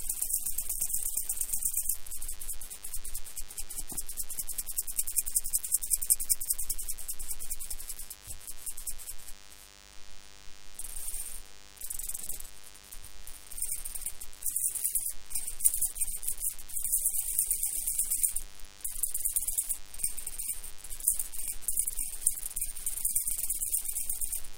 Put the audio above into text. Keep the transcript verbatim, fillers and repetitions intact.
(no speech)